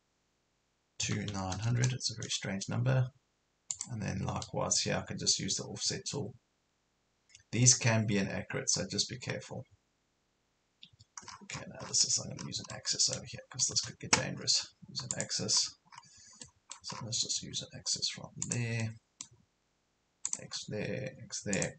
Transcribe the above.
to 900. It's a very strange number. And then likewise here I can just use the offset tool. These can be inaccurate, so just be careful. Okay, now this is, I'm going to use an axis over here because this could get dangerous. Use an axis. So let's just use an axis from there, X there, X there.